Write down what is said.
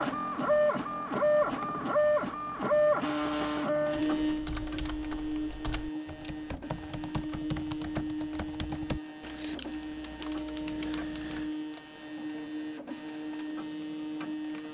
(no speech)